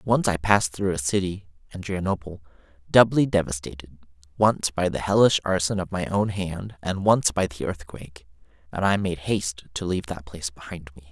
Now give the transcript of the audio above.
Once I passed through a city, Adrianople, doubly devastated, once by the hellish arson of my own hand, and once by the earthquake, and I made haste to leave that place behind me.